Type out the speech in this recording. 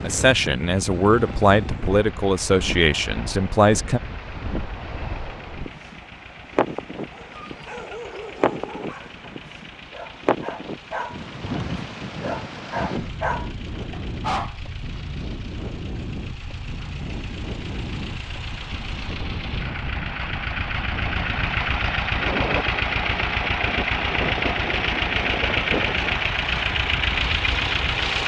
Accession, as a word applied to political associations, implies